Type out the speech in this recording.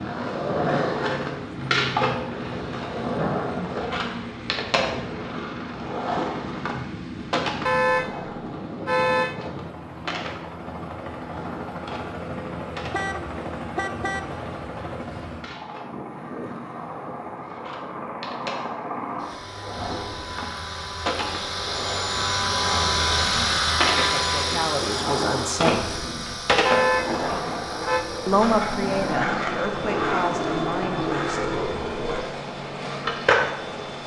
Was unsafe. Loma Prieta, earthquake caused a mine burst.